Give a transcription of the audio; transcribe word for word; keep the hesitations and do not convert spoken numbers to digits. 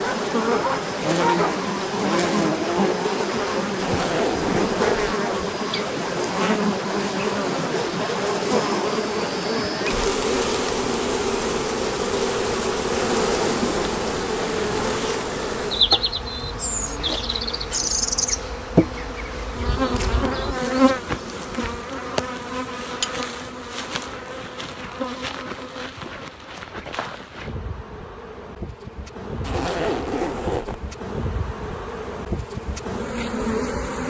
(no speech)